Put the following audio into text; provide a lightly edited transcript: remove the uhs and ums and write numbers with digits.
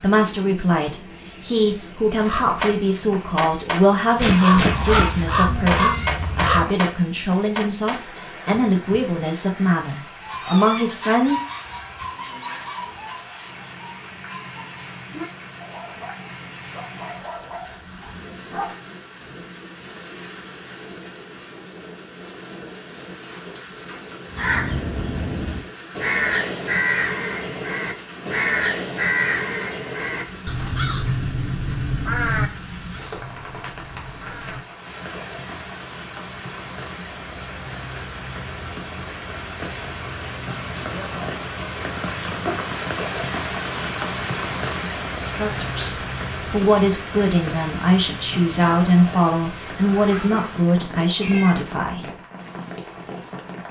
The master replied, "He who can properly be so called will have in him a seriousness of purpose, a habit of controlling himself, and an agreeableness of manner. Among his friends, for what is good in them I should choose out and follow, and what is not good I should modify."